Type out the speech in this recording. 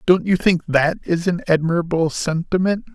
Don't you think that is an admirable sentiment?